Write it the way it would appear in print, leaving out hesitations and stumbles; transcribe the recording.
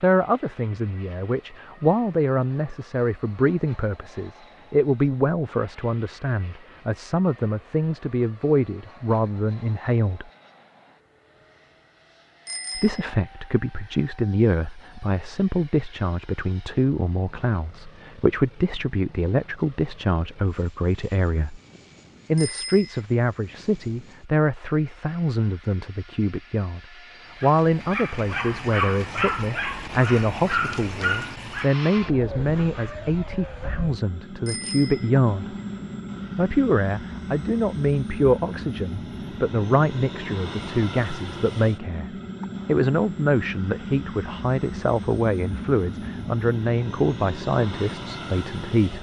There are other things in the air which, while they are unnecessary for breathing purposes, it will be well for us to understand, as some of them are things to be avoided rather than inhaled. This effect could be produced in the Earth by a simple discharge between two or more clouds, which would distribute the electrical discharge over a greater area. In the streets of the average city, there are 3,000 of them to the cubic yard, while in other places where there is sickness, as in a hospital ward, there may be as many as 80,000 to the cubic yard. By pure air, I do not mean pure oxygen, but the right mixture of the two gases that make air. It was an old notion that heat would hide itself away in fluids under a name called by scientists latent heat.